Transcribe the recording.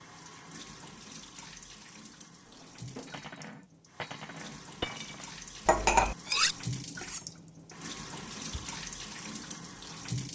(no speech)